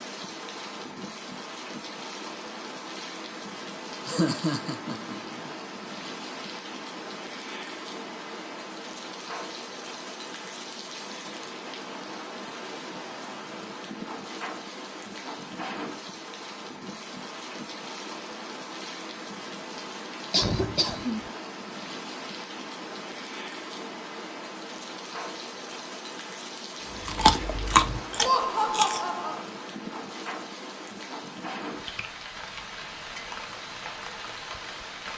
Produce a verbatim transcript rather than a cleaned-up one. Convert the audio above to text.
(no speech)